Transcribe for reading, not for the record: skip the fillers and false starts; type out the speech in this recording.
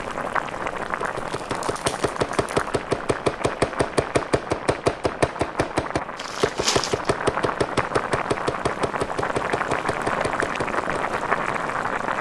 (no speech)